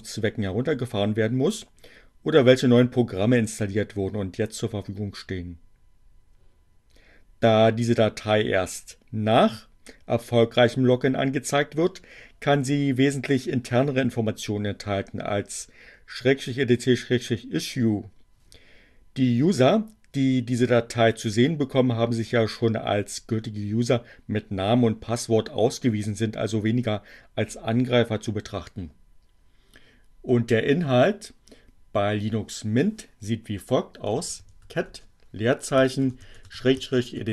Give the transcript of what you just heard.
Zwecken heruntergefahren werden muss oder welche neuen Programme installiert wurden und jetzt zur Verfügung stehen. Da diese Datei erst nach erfolgreichem Login angezeigt wird, kann sie wesentlich internere Informationen enthalten als /etc/issue. Die User, die diese Datei zu sehen bekommen, haben sich ja schon als gültige User mit Namen und Passwort ausgewiesen, sind also weniger als Angreifer zu betrachten. Und der Inhalt bei Linux Mint sieht wie folgt aus: cat /etc